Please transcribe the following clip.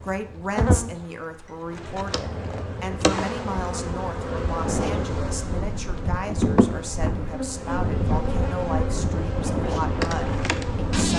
Great rents in the earth were reported, and for many miles north from Los Angeles, miniature geysers are said to have spouted volcano-like streams of hot mud.